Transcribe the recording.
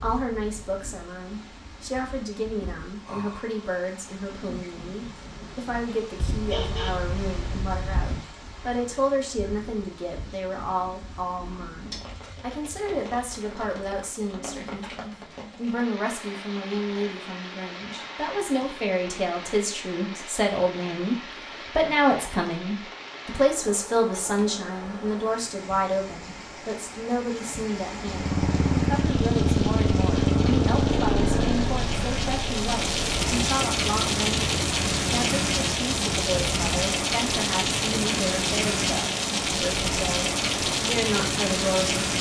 All her nice books are mine. She offered to give me them, and her pretty birds, and her pony, if I would get the key of our room and let her out. But I told her she had nothing to give. They were all mine. I considered it best to depart without seeing Mr. Heathcliff, and bring a rescue from a young lady from the Grange. That was no fairy tale, 'tis true, said old Nanny, but now it's coming. The place was filled with sunshine, and the door stood wide open, but nobody seemed at hand. Covered lilies more and more, and the elk flowers came forth so fresh and white, and shot up long branches. Now this was a piece of the boy's mother, then perhaps even here a fairy tale, Bertha said. We are not for the roses.